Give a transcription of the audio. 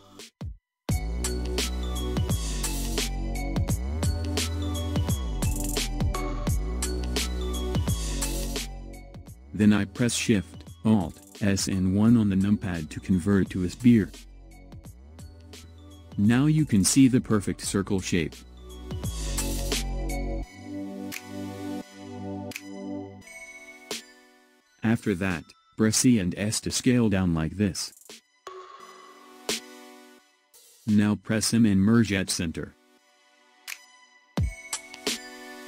Then I press Shift, Alt, S and 1 on the numpad to convert to a sphere. Now you can see the perfect circle shape. After that, press C and S to scale down like this. Now press M and merge at center.